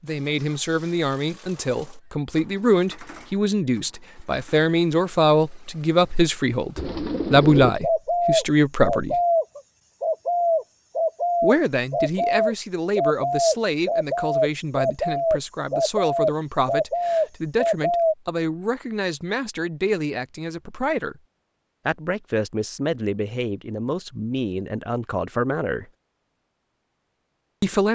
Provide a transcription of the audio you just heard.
They made him serve in the army until, completely ruined, he was induced, by fair means or foul, to give up his freehold. La Boulaye, History of Property. Where, then, did he ever see the labor of the slave and the cultivation by the tenant prescribe the soil for their own profit, to the detriment of a recognized master daily acting as a proprietor? At breakfast, Miss Smedley behaved in a most mean and uncalled for manner.